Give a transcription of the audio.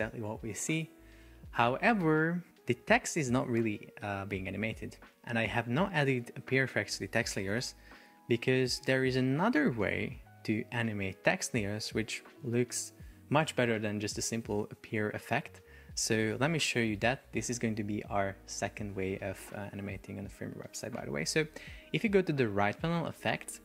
exactly what we see. However, the text is not really being animated, and I have not added appear effects to the text layers because there is another way to animate text layers which looks much better than just a simple appear effect. So let me show you that. This is going to be our second way of animating on the firmware website, by the way. So if you go to the right panel, effects,